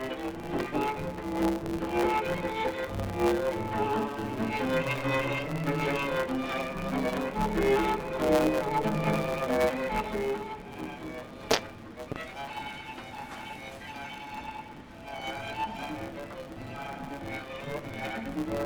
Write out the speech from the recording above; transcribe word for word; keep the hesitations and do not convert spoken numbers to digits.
(no speech)